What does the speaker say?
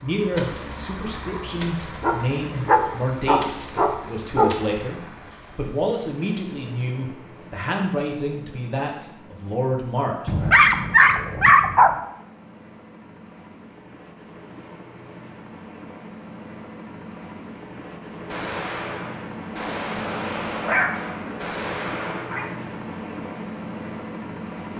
Neither superscription, name, nor date was 2 months later, but Wallace immediately knew the handwriting to be that of Lord Mart.